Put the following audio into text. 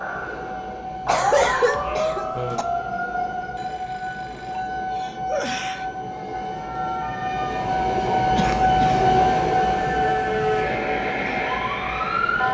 (no speech)